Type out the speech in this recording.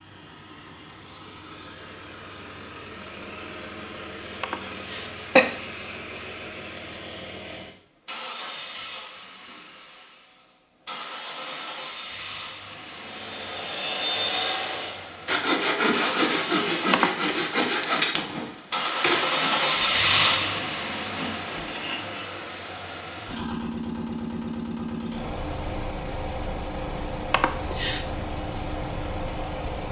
(no speech)